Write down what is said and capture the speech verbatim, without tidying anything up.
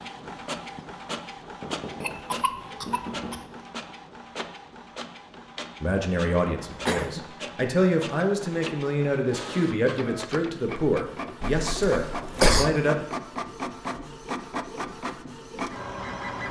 Imaginary audience of toys. I tell you, if I was to make a million out of this cubie, I'd give it straight to the poor. Yes, sir. Slide it up.